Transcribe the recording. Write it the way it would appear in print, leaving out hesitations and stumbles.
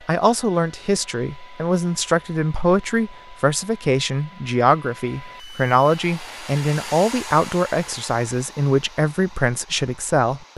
I also learned history and was instructed in poetry, versification, geography, chronology, and in all the outdoor exercises in which every prince should excel.